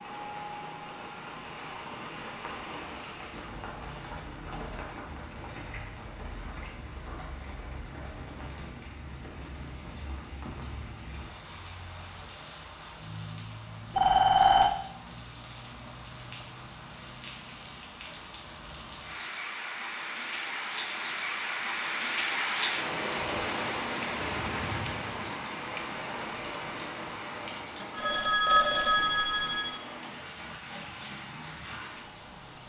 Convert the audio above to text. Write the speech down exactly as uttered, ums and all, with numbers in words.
(no speech)